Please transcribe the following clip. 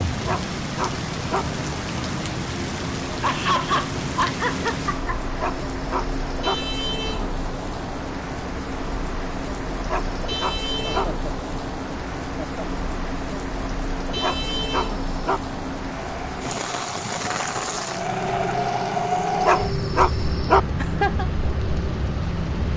(no speech)